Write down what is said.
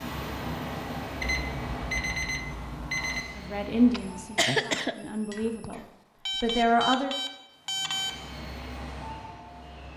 Red Indians and unbelievable. But there are other